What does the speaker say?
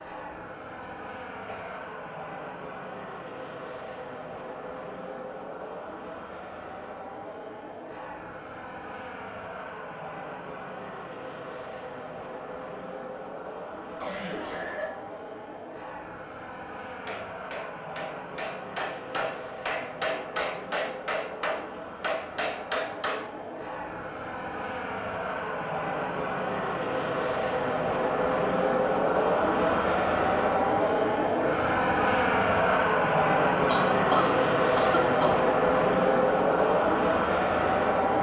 (no speech)